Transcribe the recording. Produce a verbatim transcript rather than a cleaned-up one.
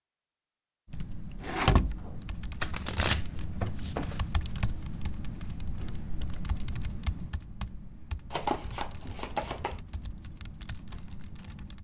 (no speech)